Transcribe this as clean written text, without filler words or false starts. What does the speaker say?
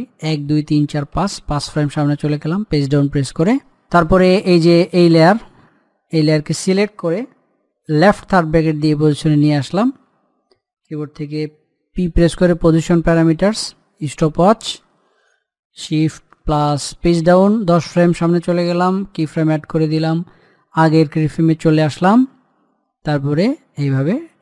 1 2 3 4 5 frame সামনে চলে গেলাম পেজ ডাউন প্রেস করে তারপরে এই যে এই লেয়ারকে সিলেক্ট করে লেফট থার্ড ব্র্যাকেট দিয়ে পজিশনে নিয়ে আসলাম কিবোর্ড থেকে পি প্রেস করে position parameters stop watch shift plus page down 10 frame সামনে চলে গেলাম কি ফ্রেম অ্যাড করে দিলাম আগের কি ফ্রেমে চলে আসলাম তারপরে এইভাবে